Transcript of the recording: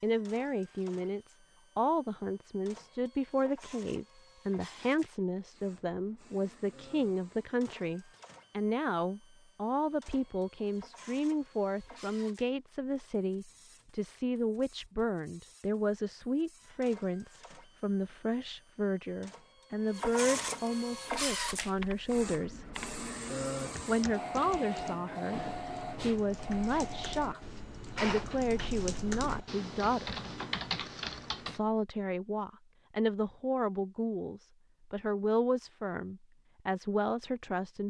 In a very few minutes, all the huntsmen stood before the cave, and the handsomest of them was the king of the country. And now all the people came streaming forth from the gates of the city to see the witch burned. There was a sweet fragrance from the fresh verdure, and the birds almost perched upon her shoulders. When her father saw her, he was much shocked and declared she was not his daughter. Solitary walk, and of the horrible ghouls, but her will was firm, as well as her trust in